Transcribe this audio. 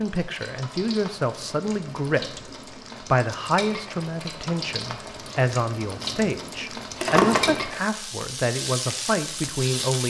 picture and feel yourself suddenly gripped by the highest dramatic tension as on the old stage, and reflect afterward that it was a fight between only